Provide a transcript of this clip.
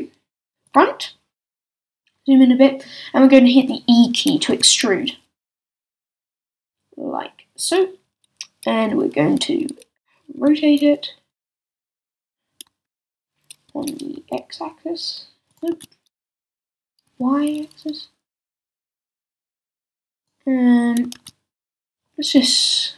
front. Zoom in a bit, and we're going to hit the E key to extrude, like so. And we're going to rotate it on the x-axis, nope, y-axis. Let's just